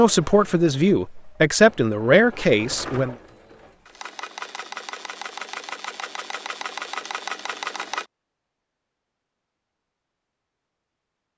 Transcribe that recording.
no support for this view, except in the rare case when